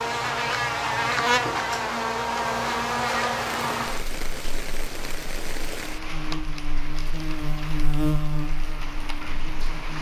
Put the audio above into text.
(no speech)